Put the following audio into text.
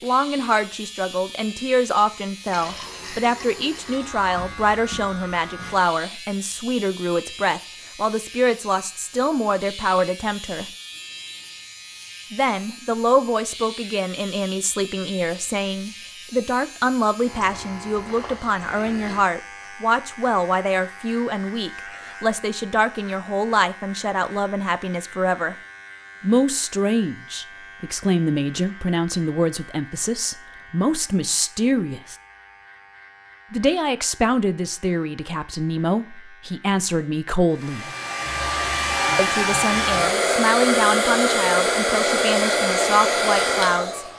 Long and hard she struggled, and tears often fell, but after each new trial, brighter shone her magic flower, and sweeter grew its breath, while the spirits lost still more their power to tempt her. Then the low voice spoke again in Annie's sleeping ear, saying, "The dark, unlovely passions you have looked upon are in your heart. Watch well why they are few and weak, lest they should darken your whole life and shut out love and happiness forever." "Most strange," exclaimed the Major, pronouncing the words with emphasis. "Most mysterious." The day I expounded this theory to Captain Nemo, he answered me coldly. Through the sunny air, smiling down upon the child until she vanished in the soft white clouds.